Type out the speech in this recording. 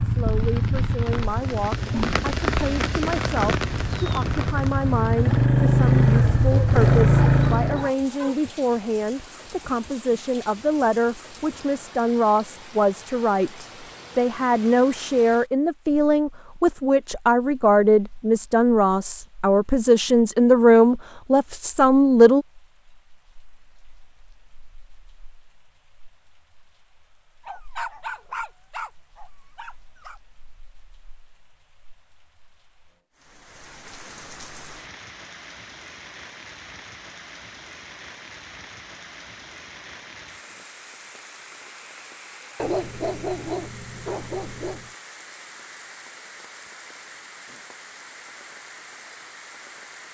slowly pursuing my walk, I proposed to myself to occupy my mind for some useful purpose by arranging beforehand the composition of the letter which Miss Dunross was to write. They had no share in the feeling with which I regarded Miss Dunross. Our positions in the room left some little